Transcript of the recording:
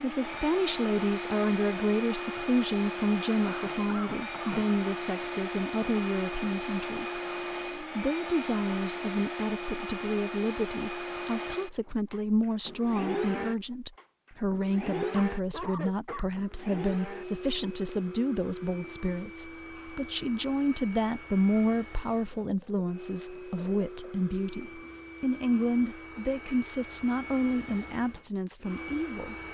as the Spanish ladies are under a greater seclusion from general society than the sexes in other European countries. Their desires of an adequate degree of liberty are consequently more strong and urgent. Her rank of empress would not perhaps have been sufficient to subdue those bold spirits, but she joined to that the more powerful influences of wit and beauty. In England, they consist not only in abstinence from evil,